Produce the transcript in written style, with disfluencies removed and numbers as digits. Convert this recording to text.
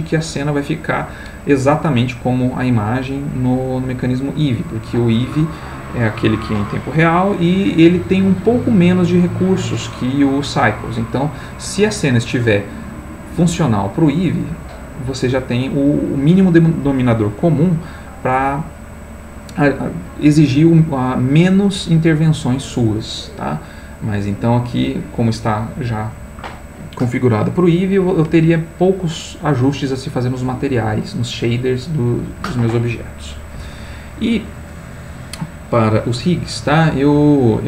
que a cena vai ficar exatamente como a imagem no mecanismo Eevee, porque o Eevee é aquele que é em tempo real e ele tem um pouco menos de recursos que o Cycles. Então, se a cena estiver funcional para o Eevee, você já tem o mínimo denominador comum para exigir menos intervenções suas, tá? Mas então aqui, como está já configurado para o Eevee, eu teria poucos ajustes a se fazer nos materiais, nos shaders dos meus objetos. E para os rigs, tá? Eu